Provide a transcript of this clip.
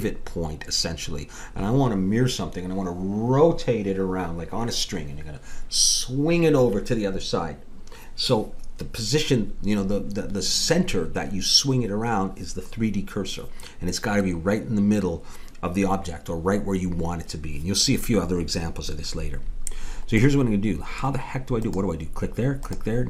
pivot point essentially, and I want to mirror something and I want to rotate it around like on a string, and you're going to swing it over to the other side. So the position, you know, the center that you swing it around is the 3D cursor, and it's got to be right in the middle of the object, or right where you want it to be. And you'll see a few other examples of this later. So here's what I'm going to do. How the heck do I do? What do I do? Click there,